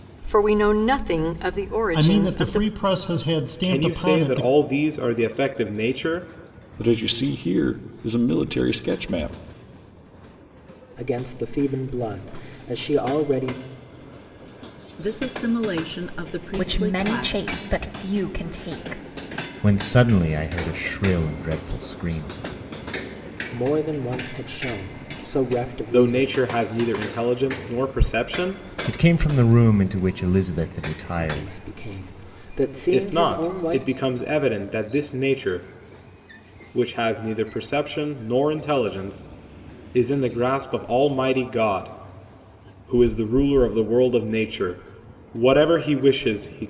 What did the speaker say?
For we know nothing of the origin. I mean that the Free Press has had stamped upon it. Can you say that all these are the effect of nature? But as you see here is a military sketch map. Against the Theban blood, as she already... This assimilation of the priestly class, which many chase, but few can take. When suddenly I heard a shrill and dreadful scream. More than once had shown, so reft of... Though nature has neither intelligence nor perception? It came from the room into which Elizabeth had retired. If not, it becomes evident that this nature, which has neither perception nor intelligence, is in the grasp of Almighty God, who is the ruler of the world of nature. Whatever he wishes, he